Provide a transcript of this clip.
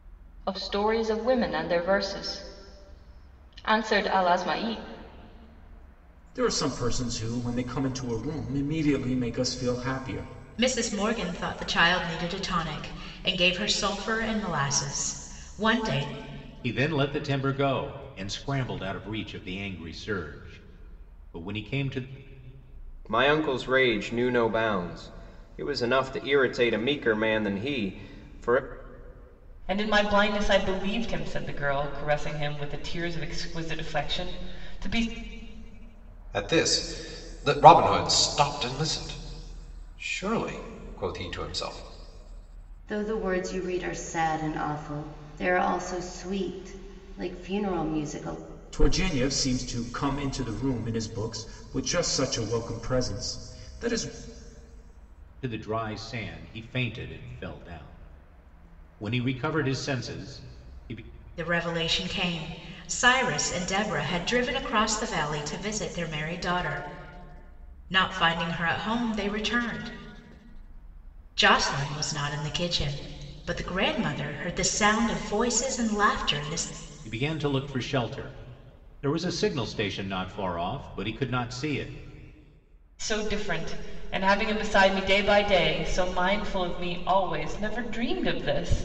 of stories of women and their verses. Answered Al-Asma'i, there are some persons who, when they come into a room, immediately make us feel happier. Mrs. Morgan thought the child needed a tonic and gave her sulfur and molasses. One day, he then let the timber go and scrambled out of reach of the angry surge. But when he came to... My uncle's rage knew no bounds. It was enough to irritate a meeker man than he, for it... And in my blindness I believed him, said the girl, caressing him with the tears of exquisite affection, to be... At this, Robin Hood stopped and listened. Surely, quoth he to himself, though the words you read are sad and awful, they are also sweet, like funeral musical. Turgenev seems to come into the room in his books with just such a welcome presence. That is... To the dry sand, he fainted and fell down. When he recovered his senses, the revelation came. Cyrus and Deborah had driven across the valley to visit their married daughter. Not finding her at home, they returned. Jocelyn was not in the kitchen, but the grandmother heard the sound of voices and laughter in this... He began to look for shelter. There was a signal station not far off, but he could not see it. So different, and having him beside me day by day, so mindful of me always, never dreamed of this.